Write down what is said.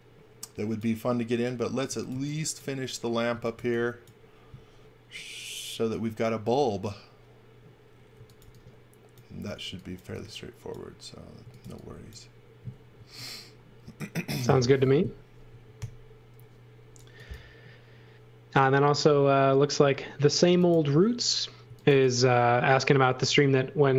that would be fun to get in, but let's at least finish the lamp up here so that we've got a bulb. And that should be fairly straightforward, so no worries. Sounds good to me. And then also looks like the same old Roots is asking about the stream that when